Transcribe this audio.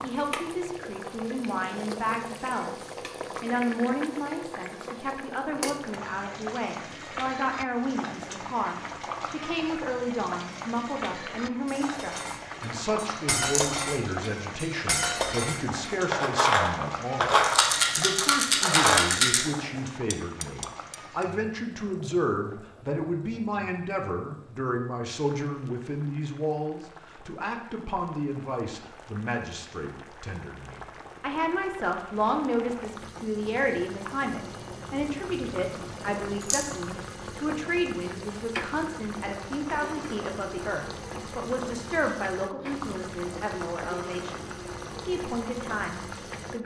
He helped me to secrete food and wine in the bags of bells, and on the morning of my ascent, he kept the other workmen out of the way while I got Arowhena into the car. She came with early dawn, muffled up and in her maid's dress. And such was Lord Slater's agitation that he could scarcely sound much longer. The first interview with which you favored me, I ventured to observe that it would be my endeavor, during my sojourn within these walls, to act upon the advice the magistrate tendered me. I had myself long noticed this peculiarity in the climate, and attributed it, I believe justly, to a trade wind which was constant at a few thousand feet above the earth, but was disturbed by local influences at lower elevations. The appointed time.